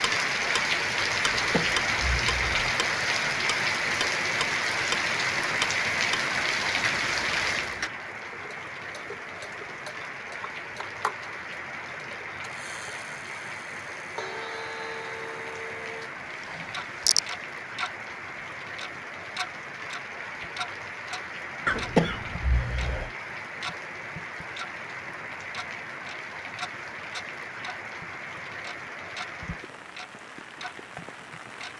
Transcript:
(no speech)